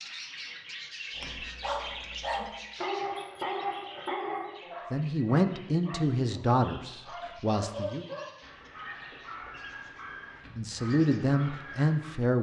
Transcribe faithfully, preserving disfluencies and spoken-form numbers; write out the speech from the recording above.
Then he went into his daughters, whilst the youth, and saluted them and farewell.